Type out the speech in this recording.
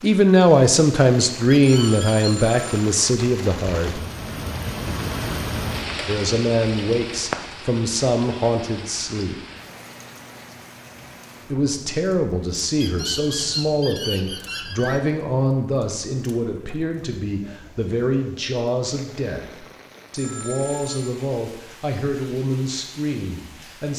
Even now I sometimes dream that I am back in the city of the heart. As a man wakes from some haunted sleep. It was terrible to see her, so small a thing, driving on thus into what appeared to be the very jaws of death. The walls of the vault, I heard a woman scream, and